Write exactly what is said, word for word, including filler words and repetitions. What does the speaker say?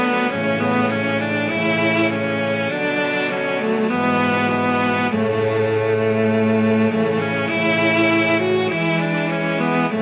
(no speech)